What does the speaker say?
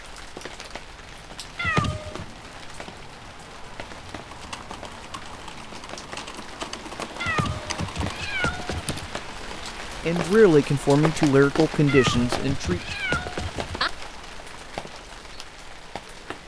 And rarely conforming to lyrical conditions and treat.